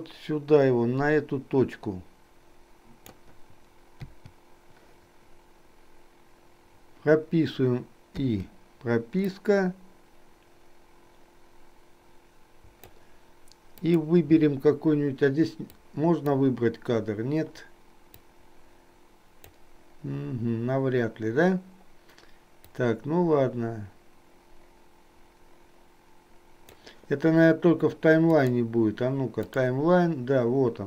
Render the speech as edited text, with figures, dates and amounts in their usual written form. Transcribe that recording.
Сюда его, на эту точку. Прописываем и прописка. И выберем какой-нибудь, а здесь можно выбрать кадр, нет? Навряд ли, да? Так, ну ладно. Это, наверное, только в таймлайне будет. А ну-ка, таймлайн, да, вот он.